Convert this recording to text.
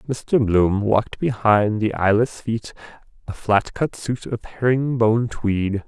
Mr. Bloom walked behind the eyeless feet, a flat-cut suit of herringbone tweed,